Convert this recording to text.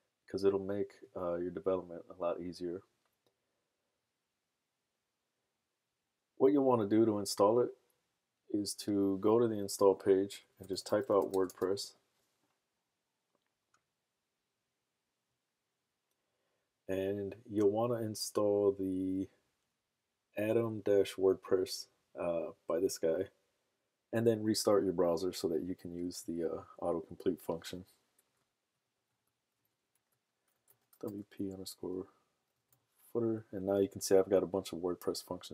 because it'll make your development a lot easier. What you'll want to do to install it is to go to the install page and just type out WordPress. And you'll want to install the Atom-WordPress by this guy, and then restart your browser so that you can use the autocomplete function. WP_footer, and now you can see I've got a bunch of WordPress functions.